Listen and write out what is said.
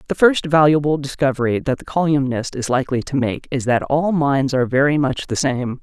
The first valuable discovery that the columnist is likely to make is that all minds are very much the same.